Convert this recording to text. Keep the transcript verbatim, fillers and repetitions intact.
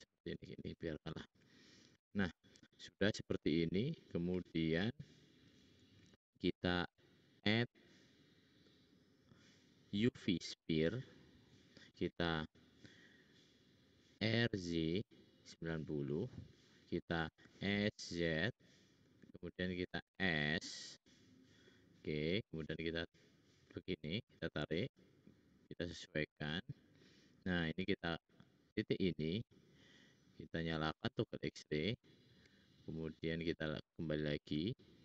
ini, ini biarlah. Nah, sudah seperti ini, kemudian kita add U V sphere, kita R Z sembilan puluh, kita S Z, kemudian kita S, oke, kemudian kita begini, kita tarik, kita sesuaikan. Nah, ini kita titik ini, kita nyalakan toggle X-ray, kemudian kita kembali lagi,